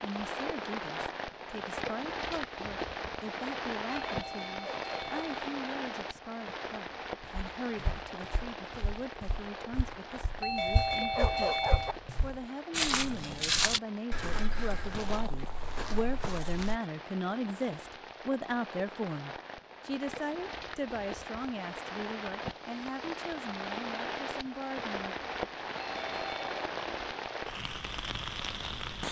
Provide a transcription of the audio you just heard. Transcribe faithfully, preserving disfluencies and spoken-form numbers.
When you see her do this, take a scarlet cloak, look, if that be welcome to you, add a few words of scarlet cloak, then hurry back to the tree before the woodpecker returns with the spring root in her beak. For the heavenly luminaries held by nature incorruptible bodies, wherefore their matter cannot exist without their form. She decided to buy a strong axe to do the work, and having chosen one, left for some bargaining.